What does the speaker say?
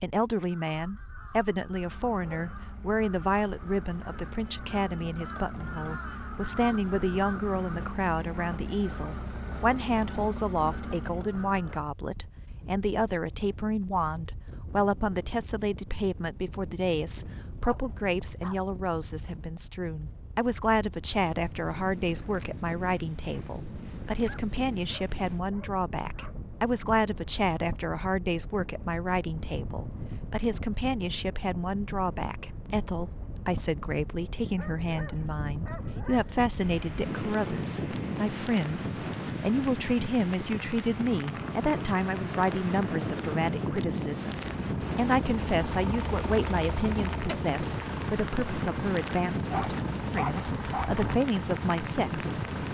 An elderly man, evidently a foreigner, wearing the violet ribbon of the French Academy in his buttonhole, was standing with a young girl in the crowd around the easel. One hand holds aloft a golden wine goblet, and the other a tapering wand, while upon the tessellated pavement before the dais, purple grapes and yellow roses have been strewn. I was glad of a chat after a hard day's work at my writing table, but his companionship had one drawback. I was glad of a chat after a hard day's work at my writing table, but his companionship had one drawback. "Ethel," I said gravely, taking her hand in mine, "you have fascinated Dick Carruthers, my friend, and you will treat him as you treated me." At that time I was writing numbers of dramatic criticisms, and I confess I used what weight my opinions possessed for the purpose of her advancement, friends, of the failings of my sex.